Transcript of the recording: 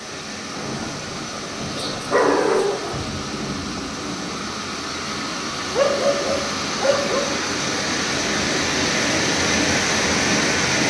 (no speech)